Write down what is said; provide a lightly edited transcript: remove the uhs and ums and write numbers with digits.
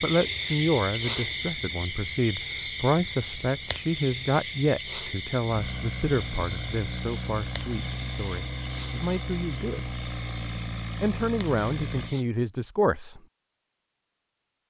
But let Signora, the distressed one, proceed, for I suspect she has got yet to tell us the bitter part of this so far sweet story. It might do you good. And turning round, he continued his discourse.